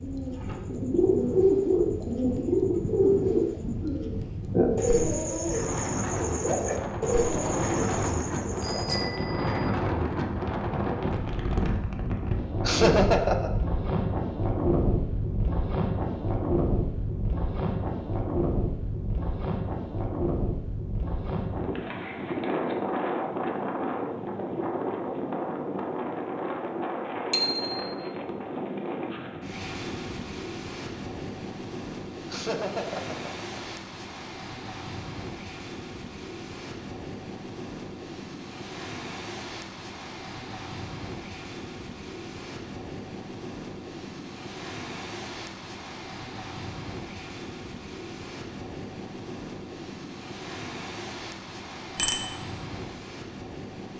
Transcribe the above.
(no speech)